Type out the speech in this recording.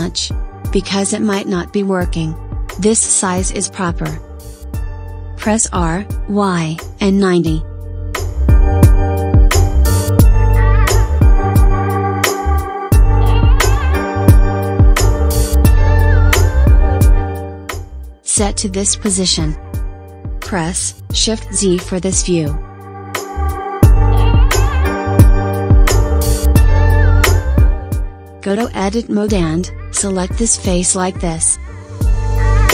much, because it might not be working. This size is proper. Press R, Y, and 90. Set to this position. Press Shift Z for this view. Go to Edit Mode and select this face like this.